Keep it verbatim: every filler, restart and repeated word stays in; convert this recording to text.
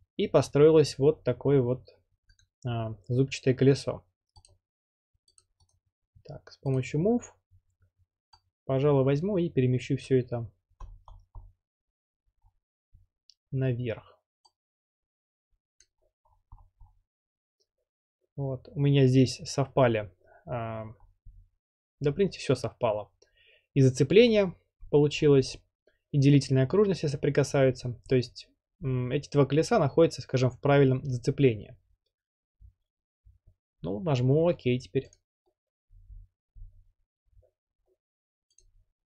И построилось вот такое вот а, зубчатое колесо. Так, с помощью move, пожалуй, возьму и перемещу все это наверх. Вот, у меня здесь совпали, а, да, в принципе, все совпало. И зацепление получилось, и делительная окружность соприкасаются. То есть эти два колеса находятся, скажем, в правильном зацеплении. Ну, нажму ОК теперь.